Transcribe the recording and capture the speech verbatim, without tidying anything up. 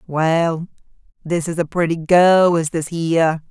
Well, this is a pretty go, is this here.